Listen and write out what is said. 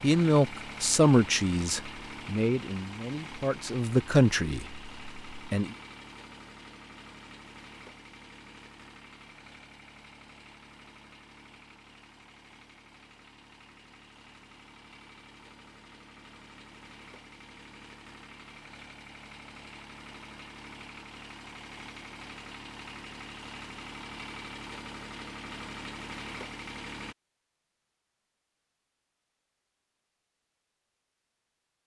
In-milk summer cheese made in many parts of the country and